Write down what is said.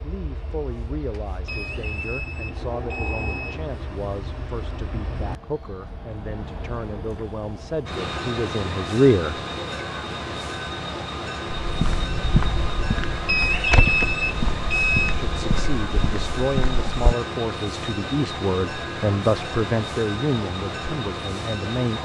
Lee fully realized his danger and saw that his only chance was first to beat back Hooker and then to turn and overwhelm Sedgwick, who was in his rear. Should succeed in destroying the smaller forces to the eastward and thus prevent their union with Pemberton and the main